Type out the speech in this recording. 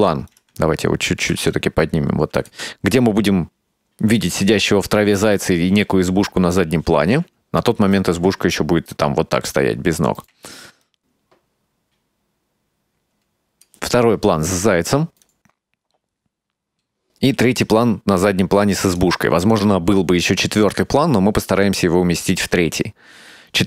план. Давайте его чуть-чуть все-таки поднимем вот так. Где мы будем видеть сидящего в траве зайца и некую избушку на заднем плане. На тот момент избушка еще будет там вот так стоять, без ног. Второй план с зайцем. И третий план на заднем плане с избушкой. Возможно, был бы еще четвертый план, но мы постараемся его уместить в третий.